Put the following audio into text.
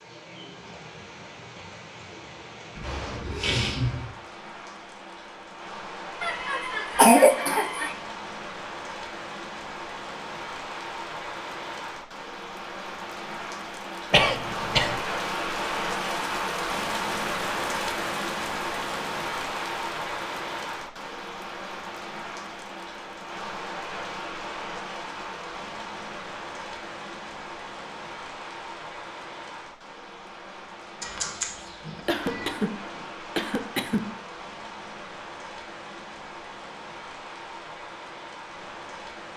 (no speech)